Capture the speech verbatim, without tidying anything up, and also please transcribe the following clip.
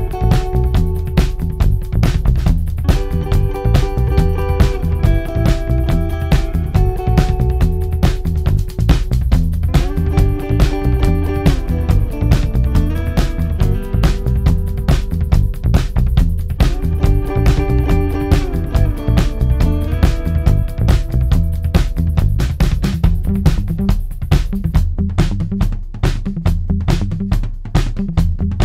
(no speech)